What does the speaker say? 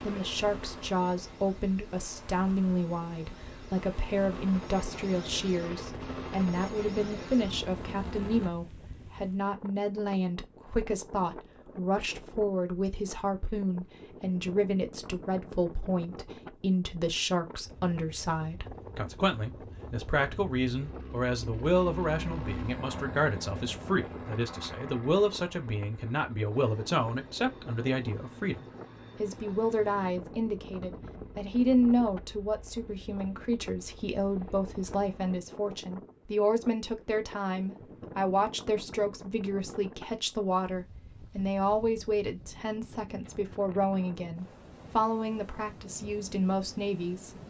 Then the shark's jaws opened astoundingly wide, like a pair of industrial shears, and that would have been the finish of Captain Nemo had not Ned Land, quick as thought, rushed forward with his harpoon and driven its dreadful point into the shark's underside. Consequently, as practical reason, or as the will of a rational being, it must regard itself as free. That is to say, the will of such a being cannot be a will of its own, except under the idea of freedom. His bewildered eyes indicated that he didn't know to what superhuman creatures he owed both his life and his fortune. The oarsmen took their time. I watched their strokes vigorously catch the water, and they always waited 10 seconds before rowing again, following the practice used in most navies.